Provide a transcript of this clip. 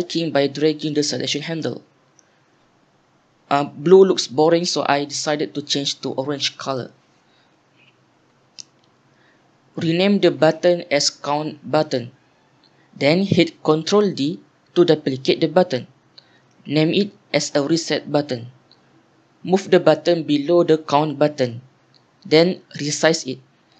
by dragging the selection handle. Blue looks boring, so I decided to change to orange color. Rename the button as count button. Then hit Ctrl D to duplicate the button. Name it as a reset button. Move the button below the count button. Then resize it.